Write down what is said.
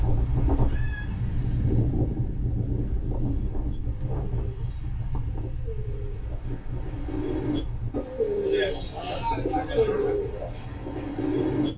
(no speech)